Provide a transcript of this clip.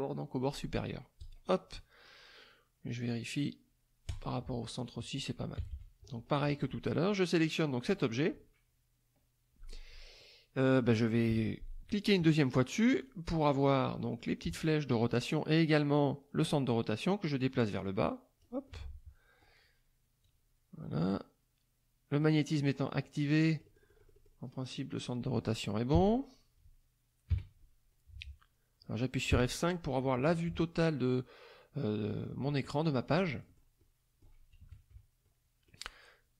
donc au bord supérieur. Hop, je vérifie par rapport au centre aussi, c'est pas mal. Donc pareil que tout à l'heure, je sélectionne donc cet objet. Je vais cliquer une deuxième fois dessus pour avoir donc les petites flèches de rotation et également le centre de rotation que je déplace vers le bas. Hop. Voilà. Le magnétisme étant activé, en principe le centre de rotation est bon. Alors j'appuie sur F5 pour avoir la vue totale de mon écran, de ma page.